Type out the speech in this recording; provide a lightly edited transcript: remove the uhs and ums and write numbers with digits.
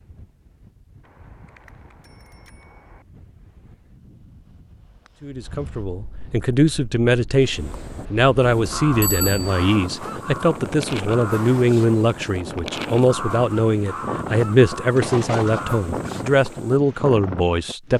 It is comfortable and conducive to meditation. Now that I was seated and at my ease, I felt that this was one of the New England luxuries which, almost without knowing it, I had missed ever since I left home. Dressed little colored boys stepped